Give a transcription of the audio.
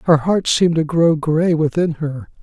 Her heart seemed to grow gray within her.